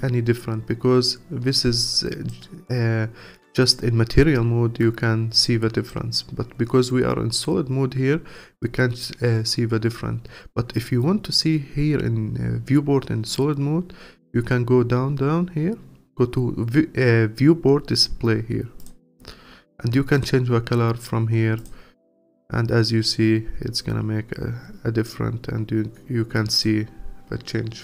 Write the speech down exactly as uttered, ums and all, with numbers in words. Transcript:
any different, because this is uh, just in material mode you can see the difference, but because we are in solid mode here we can't uh, see the difference. But if you want to see here in uh, viewport in solid mode, you can go down down here, go to uh, viewport display here, and you can change the color from here, and as you see it's gonna make a, a different, and you you can see the change.